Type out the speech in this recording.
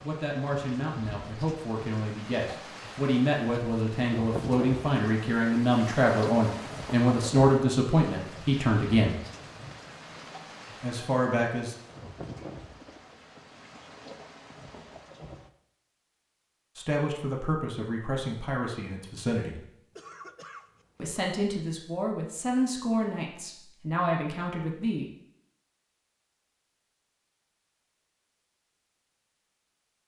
What that Martian mountain elf had hoped for can only be guessed. What he met with was a tangle of floating finery carrying a numbed traveler on it, and with a snort of disappointment, he turned again. As far back as established for the purpose of repressing piracy in its vicinity. I was sent into this war with 70 knights, and now I have encountered with thee.